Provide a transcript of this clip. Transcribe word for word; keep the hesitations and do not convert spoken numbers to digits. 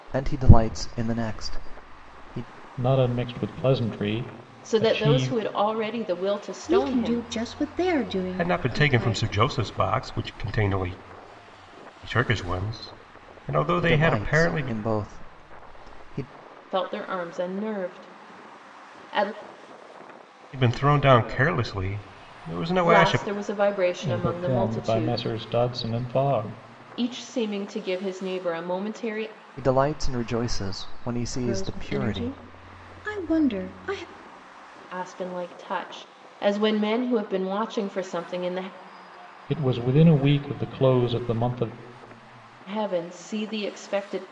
and he delights in the next. He... Not unmixed with pleasantry. So that achieve... those who had already the will to stone him... We can do just what they're doing. Had not been taken from Sir Joseph's box, which contained only Turkish ones. And although they had apparently... in both. He felt their arms unnerved. At... He'd been thrown down carelessly. There was no ash. Last, there was a vibration among the multitude. By Messrs. Dodson and Fogg. Each seeming to give his neighbor a momentary... He delights and rejoices when he sees the purity. Energy? I wonder, I have... Aspen-like touch, as when men who have been watching for something in the... It was within a week of the close of the month of... heaven see the expected...